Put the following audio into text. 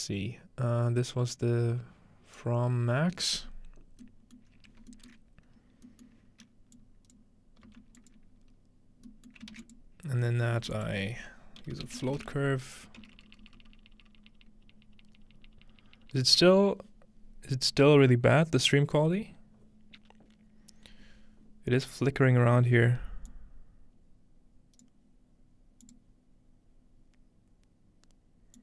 see. This was the from Max. And then that I use a float curve. Is it still really bad, the stream quality? It is flickering around here.